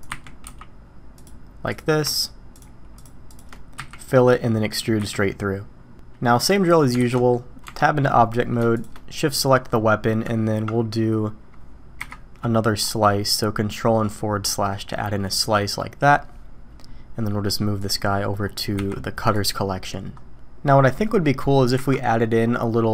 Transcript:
like this, fill it, and then extrude straight through. Now same drill as usual, tab into object mode, shift select the weapon, and then we'll do another slice, so control and / to add in a slice like that, and then we'll just move this guy over to the cutters collection. Now what I think would be cool is if we added in a little